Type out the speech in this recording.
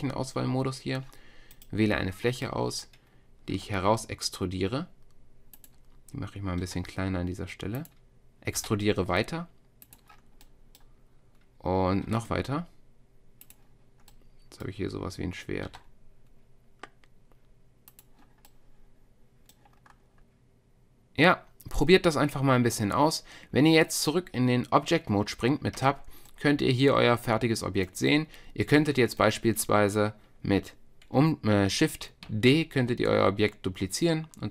Flächenauswahlmodus hier, wähle eine Fläche aus, die ich heraus extrudiere. Die mache ich mal ein bisschen kleiner an dieser Stelle. Extrudiere weiter. Und noch weiter. Jetzt habe ich hier sowas wie ein Schwert. Ja, probiert das einfach mal ein bisschen aus. Wenn ihr jetzt zurück in den Object Mode springt mit Tab, könnt ihr hier euer fertiges Objekt sehen. Ihr könntet jetzt beispielsweise mit Shift D könntet ihr euer Objekt duplizieren und